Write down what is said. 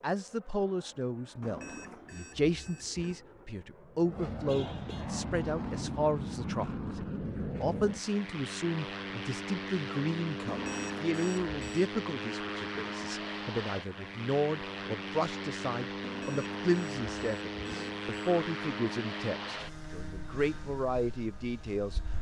As the polar snows melt, the adjacent seas appear to overflow and spread out as far as the tropics, often seen to assume a distinctly green color. The innumerable difficulties which it raises have been either ignored or brushed aside on the flimsiest evidence. The 40 figures in text, showing a great variety of details,